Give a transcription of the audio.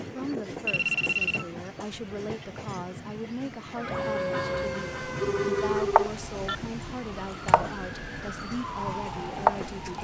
From the first, said Lear, I should relate the cause, I would make a heart adamant to weep. And thou, poor soul, kind hearted as thou art, dost weep already, ere I do thee good.